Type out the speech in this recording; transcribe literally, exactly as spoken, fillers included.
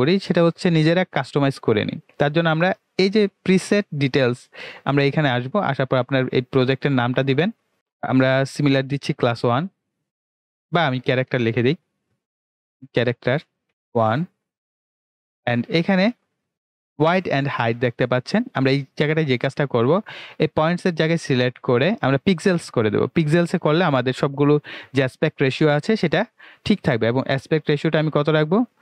করি সেটা হচ্ছে নিজেরা কাস্টমাইজ করে নিই। তার জন্য আমরা এই যে প্রিসেট ডিটেলস আমরা এখানে আসবো, আসার পর আপনার এই প্রজেক্টের নামটা দিবেন। আমরা সিমিলার দিচ্ছি ক্লাস ওয়ান, বা আমি ক্যারেক্টার লিখে দিই ক্যারেক্টার ওয়ান। অ্যান্ড এখানে ওয়াইড অ্যান্ড হাইট দেখতে পাচ্ছেন। আমরা এই জায়গাটায় যে কাজটা করব, এই পয়েন্টসের জায়গায় সিলেক্ট করে আমরা পিক্সেলস করে দেবো। পিক্সেলসে করলে আমাদের সবগুলো যে অ্যাসপেক্ট রেশিও আছে সেটা ঠিক থাকবে। এবং অ্যাসপেক্ট রেশিওটা আমি কত রাখবো,